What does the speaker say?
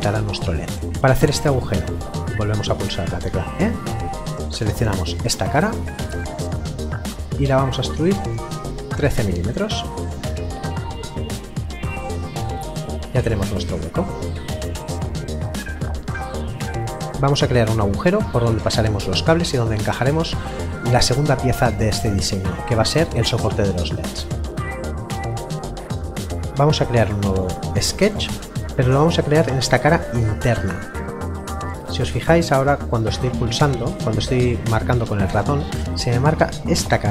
dará nuestro LED. Para hacer este agujero, volvemos a pulsar la tecla E, seleccionamos esta cara y la vamos a extruir 13 milímetros. Ya tenemos nuestro hueco. Vamos a crear un agujero por donde pasaremos los cables y donde encajaremos la segunda pieza de este diseño, que va a ser el soporte de los LEDs. Vamos a crear un nuevo sketch, pero lo vamos a crear en esta cara interna. Si os fijáis ahora, cuando estoy pulsando, cuando estoy marcando con el ratón, se me marca esta cara.